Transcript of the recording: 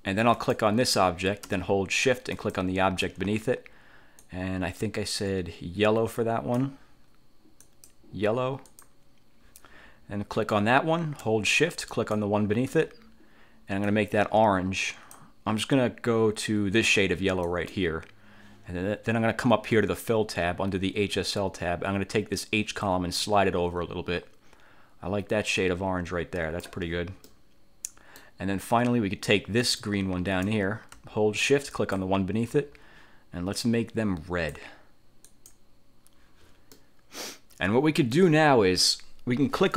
And then I'll click on this object, then hold Shift and click on the object beneath it. And I think I said yellow for that one. Yellow. And click on that one, hold Shift, click on the one beneath it. And I'm going to make that orange. I'm just going to go to this shade of yellow right here. And then I'm going to come up here to the Fill tab under the HSL tab. I'm going to take this H column and slide it over a little bit. I like that shade of orange right there. That's pretty good. And then finally we could take this green one down here, hold Shift, click on the one beneath it, and let's make them red. And what we could do now is we can click